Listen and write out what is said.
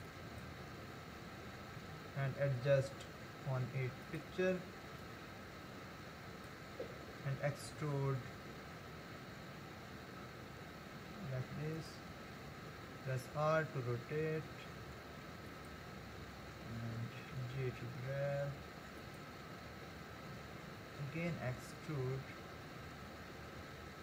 and adjust on a picture and extrude like this. Press R to rotate and J to grab. Again extrude